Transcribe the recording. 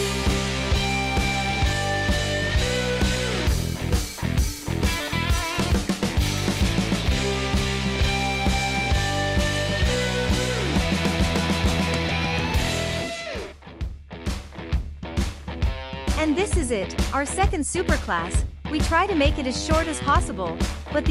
And this is it, our second superclass. We try to make it as short as possible, but